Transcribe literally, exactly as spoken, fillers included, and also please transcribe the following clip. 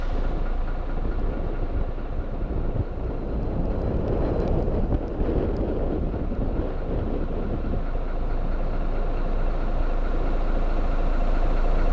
(no speech)